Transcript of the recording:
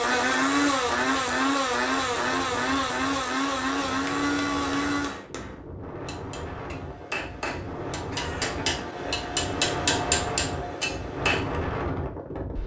(no speech)